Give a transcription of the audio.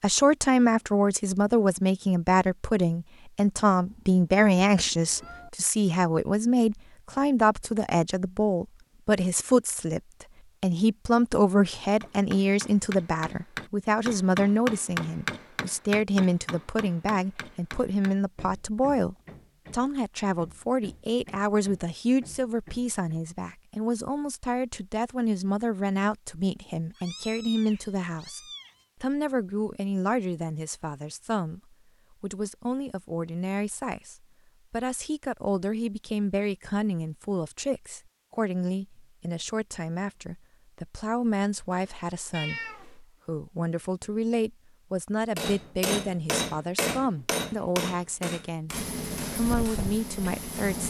A short time afterwards, his mother was making a battered pudding, and Tom, being very anxious to see how it was made, climbed up to the edge of the bowl. But his foot slipped, and he plumped over head and ears into the batter, without his mother noticing him, who stared him into the pudding bag and put him in the pot to boil. Tom had traveled 48 hours with a huge silver piece on his back, and was almost tired to death when his mother ran out to meet him and carried him into the house. Tom never grew any larger than his father's thumb, which was only of ordinary size. But as he got older, he became very cunning and full of tricks. Accordingly, in a short time after, the plowman's wife had a son, who, wonderful to relate, was not a bit bigger than his father's thumb. The old hag said again, "Come on with me to my third